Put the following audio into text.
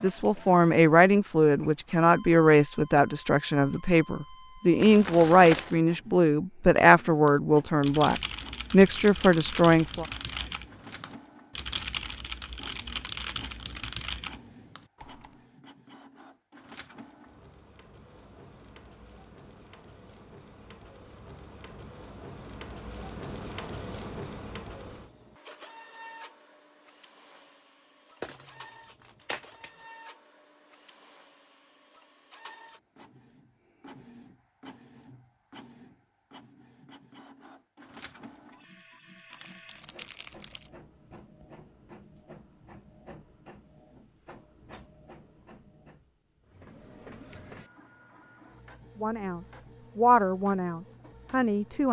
This will form a writing fluid which cannot be erased without destruction of the paper. The ink will write greenish-blue, but afterward will turn black. Mixture for destroying flies. (1 ounce). Water 1 ounce. Honey 2